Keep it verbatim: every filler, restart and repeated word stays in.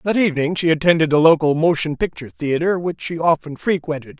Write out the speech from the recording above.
That evening she attended a local motion picture theater, which she often frequented,